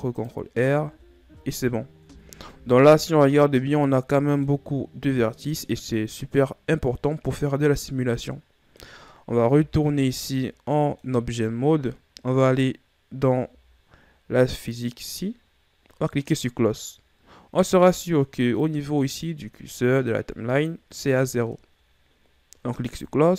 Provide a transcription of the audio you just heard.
CTRL R et c'est bon. Donc là, si on regarde bien, on a quand même beaucoup de vertices et c'est super important pour faire de la simulation. On va retourner ici en objet mode. On va aller dans la physique ici. On va cliquer sur close. On se rassure qu'au niveau ici du curseur de la timeline, c'est à 0. On clique sur close.